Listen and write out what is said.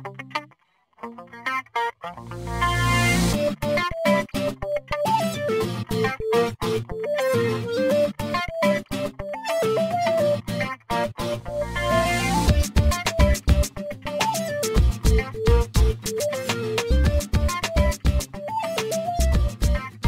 (no speech)